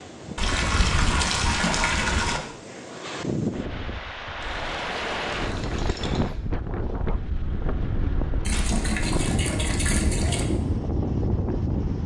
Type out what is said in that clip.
(no speech)